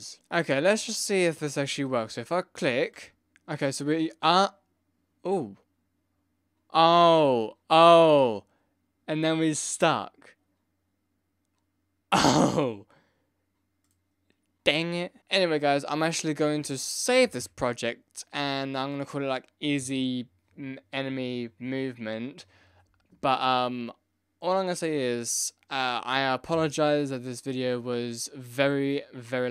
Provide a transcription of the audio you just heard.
Okay, let's just see if this actually works. So if I click... Okay, so we are... Oh. And then we're stuck. Oh. Dang it. Anyway, guys, I'm actually going to save this project. And I'm going to call it, like, easy enemy movement. But, all I'm going to say is, I apologize that this video was very, very